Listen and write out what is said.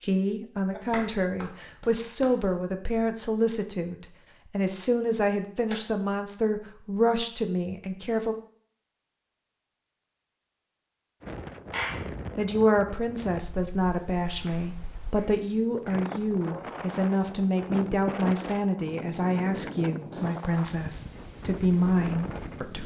He, on the contrary, was sober with apparent solicitude, and as soon as I had finished the monster rushed to me and carefully that you are a princess does not abash me, but that you are you is enough to make me doubt my sanity as I ask you, my princess, to be mine.